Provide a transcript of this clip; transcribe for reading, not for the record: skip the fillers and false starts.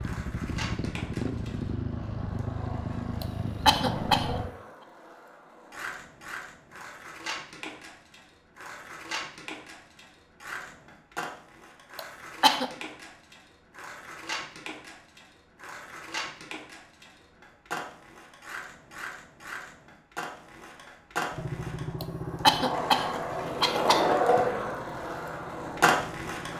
(no speech)